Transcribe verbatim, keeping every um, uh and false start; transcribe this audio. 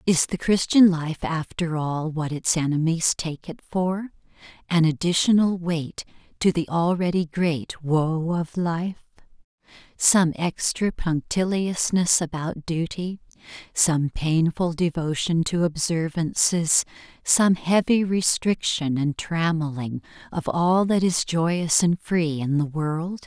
Is the Christian life, after all, what its enemies take it for? An additional weight to the already great woe of life? Some extra punctiliousness about duty? Some painful devotion to observances? Some heavy restriction and trammeling of all that is joyous and free in the world?